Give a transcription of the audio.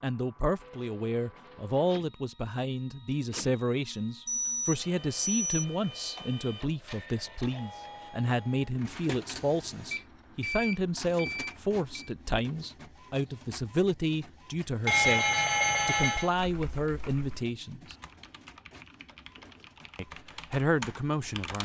And though perfectly aware of all that was behind these asseverations, for she had deceived him once into a belief of this please, and had made him feel its falseness, he found himself forced at times, out of the civility due to her sex, to comply with her invitations. Had heard the commotion of our